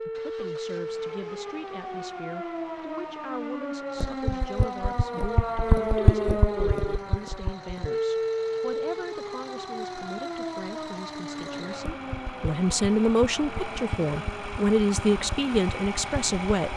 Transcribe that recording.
The clipping serves to give the street atmosphere in which our women's suffrage Joan of Arc's moved is incorporated with unstained banners. Whatever the congressman is permitted to frank for his constituency, let him send in the motion picture form when it is the expedient and expressive way.